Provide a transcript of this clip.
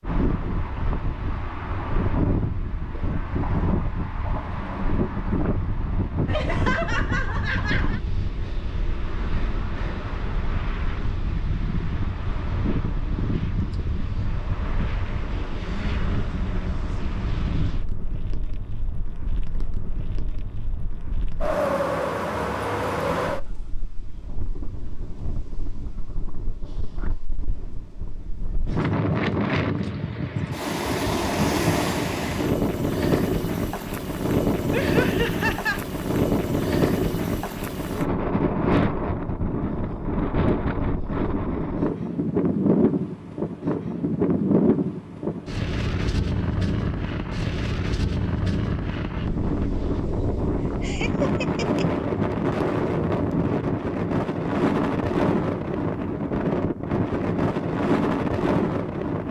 (no speech)